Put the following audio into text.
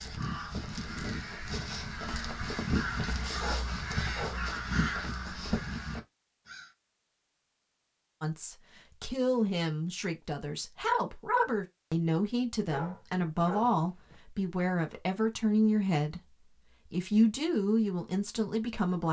"Kill him," shrieked others. "Help! Robert!" Pay no heed to them, and above all, beware of ever turning your head. If you do, you will instantly become a black